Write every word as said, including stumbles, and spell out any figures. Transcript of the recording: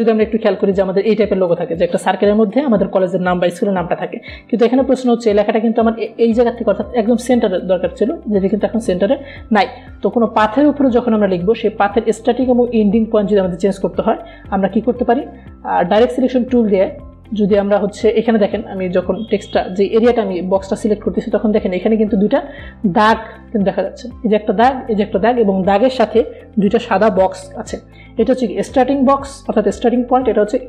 যদি আমরা একটু খেয়াল করি যে আমাদের এই টাইপের লোগো থাকে যে একটা সার্কেলের মধ্যে আমাদের কলেজের নাম বা স্কুলের নামটা থাকে, কিন্তু এখানে প্রশ্ন হচ্ছে এই লেখাটা কিন্তু আমার এই জায়গা থেকে অর্থাৎ একদম সেন্টারে দরকার ছিল, যেটা কিন্তু এখন সেন্টারে নাই। তো কোনো পাথের উপরে যখন আমরা লিখবো সেই পাথের স্টার্টিং এবং এন্ডিং পয়েন্ট যদি আমাদের চেঞ্জ করতে হয় আমরা কি করতে পারি, ডাইরেক্ট সিলেকশন টুল দিয়ে যদি আমরা হচ্ছে এখানে দেখেন আমি যখন টেক্সটটা যে এরিয়াটা আমি বক্সটা সিলেক্ট করতেছি তখন দেখেন এখানে কিন্তু দুইটা দাগ কিন্তু দেখা যাচ্ছে, এই যে একটা দাগ, এই যে একটা দাগ, এবং দাগের সাথে দুইটা সাদা বক্স আছে। এটা হচ্ছে স্টার্টিং বক্স অর্থাৎ স্টার্টিং পয়েন্ট, এটা হচ্ছে